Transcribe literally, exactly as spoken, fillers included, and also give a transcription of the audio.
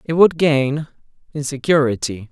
it would gain in security.